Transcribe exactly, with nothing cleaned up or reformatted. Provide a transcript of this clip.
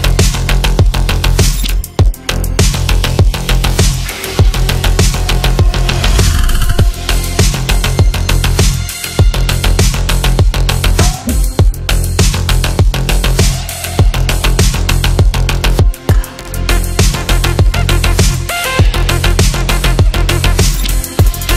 (no speech)